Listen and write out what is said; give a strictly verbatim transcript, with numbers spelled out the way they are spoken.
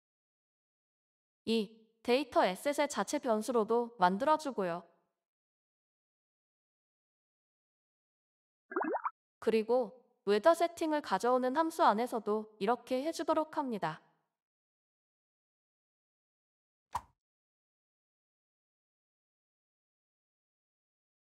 이. 데이터 에셋의 자체 변수로도 만들어주고요. 그리고 웨더 세팅을 가져오는 함수 안에서도 이렇게 해주도록 합니다.